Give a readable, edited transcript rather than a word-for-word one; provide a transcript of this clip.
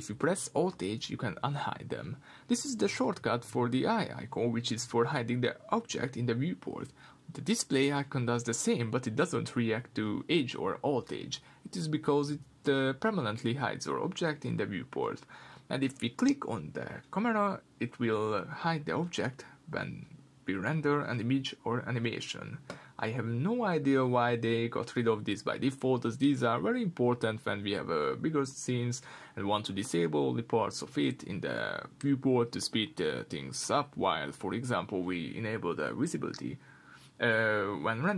If you press Alt-H, you can unhide them. This is the shortcut for the eye icon, which is for hiding the object in the viewport. The display icon does the same, but it doesn't react to H or Alt-H. It is because it permanently hides our object in the viewport. And if we click on the camera, it will hide the object when we render an image or animation. I have no idea why they got rid of this by default, as these are very important when we have bigger scenes and want to disable the parts of it in the viewport to speed things up, while, for example, we enable the visibility when rendering.